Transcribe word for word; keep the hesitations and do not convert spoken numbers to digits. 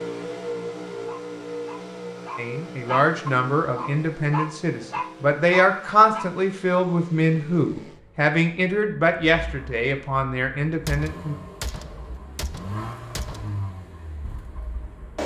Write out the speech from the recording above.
A large number of independent citizens, but they are constantly filled with men who, having entered but yesterday upon their independent